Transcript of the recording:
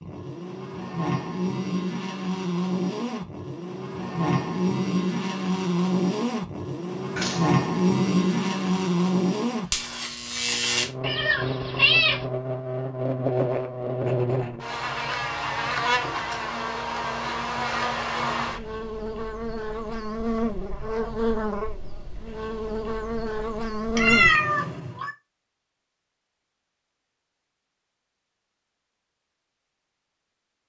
(no speech)